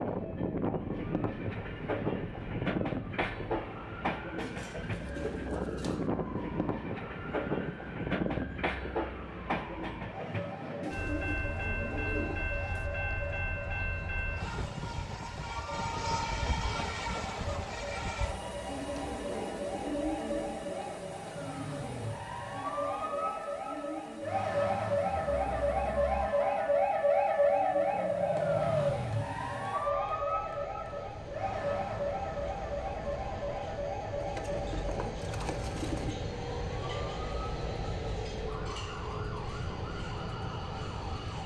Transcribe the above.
(no speech)